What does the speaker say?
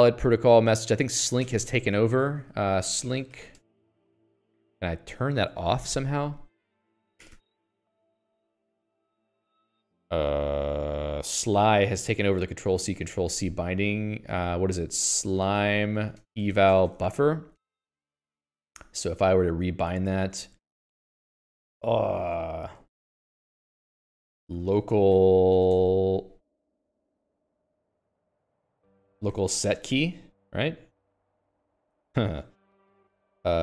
protocol message. I think Slink has taken over. Slink. Can I turn that off somehow? Sly has taken over the Control-C binding. What is it? Slime eval buffer. So if I were to rebind that, local set key, right?